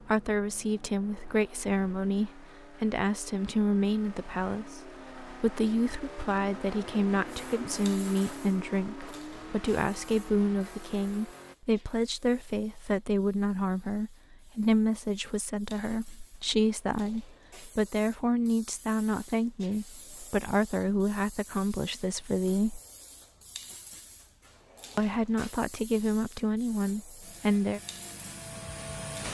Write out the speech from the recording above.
Arthur received him with great ceremony, and asked him to remain at the palace. But the youth replied that he came not to consume meat and drink, but to ask a boon of the king. They pledged their faith that they would not harm her, and a message was sent to her. She is thine, but therefore needst thou not thank me, but Arthur, who hath accomplished this for thee. I had not thought to give him up to anyone, and there